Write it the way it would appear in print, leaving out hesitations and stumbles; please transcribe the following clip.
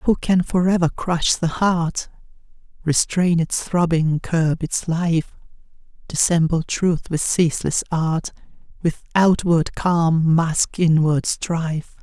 Who can forever crush the heart, restrain its throbbing, curb its life, dissemble truth with ceaseless art, with outward calm mask inward strife?